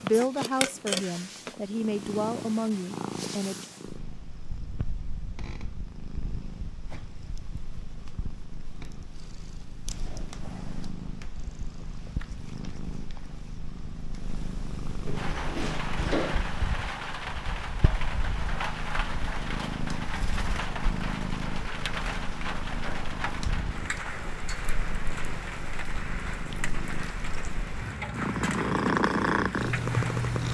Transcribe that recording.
Build a house for him, that he may dwell among you, and a